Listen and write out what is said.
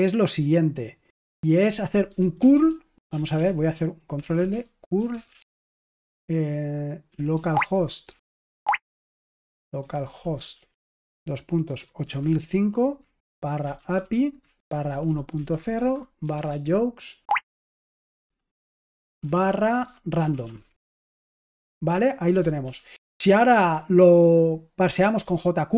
es lo siguiente. Y es hacer un curl. Vamos a ver, voy a hacer un control L, curl, localhost 2.8005 /API /1.0 /jokes /random. ¿Vale? Ahí lo tenemos. Si ahora lo parseamos con jQuery,